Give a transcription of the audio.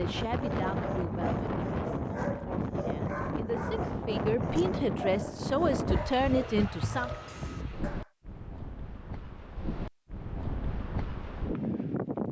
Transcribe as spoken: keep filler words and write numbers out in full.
the shabby dark blue balcony piece of porcelain in the sixth finger pinned her dress so as to turn it into some.